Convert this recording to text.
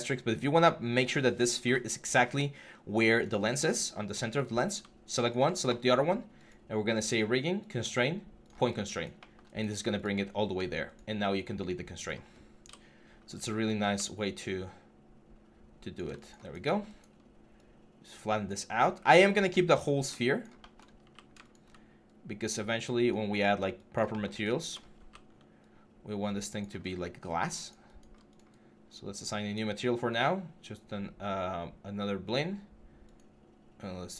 tricks, but if you want to make sure that this sphere is exactly where the lens is, on the center of the lens, select one, select the other one, and we're going to say rigging, constraint, point constraint. And this is going to bring it all the way there. And now you can delete the constraint. So it's a really nice way to do it. There we go. Just flatten this out. I am going to keep the whole sphere, because eventually when we add like proper materials, we want this thing to be like glass. So let's assign a new material for now. Just another blend. And let's